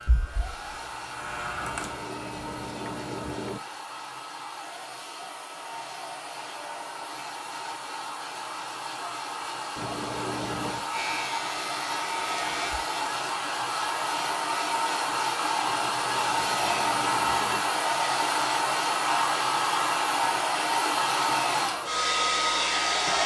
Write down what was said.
(no speech)